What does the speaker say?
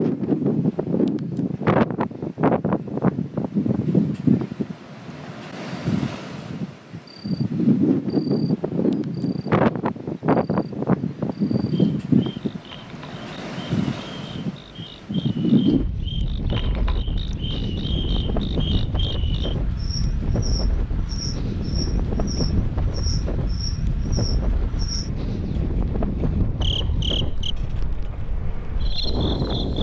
(no speech)